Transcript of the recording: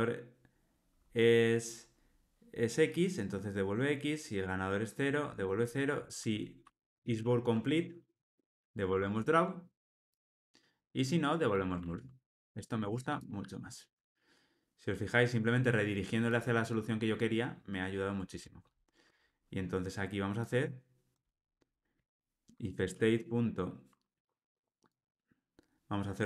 es X, entonces devuelve X. Si el ganador es 0, devuelve 0. Si is board complete, devolvemos draw. Y si no, devolvemos null. Esto me gusta mucho más. Si os fijáis, simplemente redirigiéndole hacia la solución que yo quería, me ha ayudado muchísimo. Y entonces aquí vamos a hacer if state. Vamos a hacer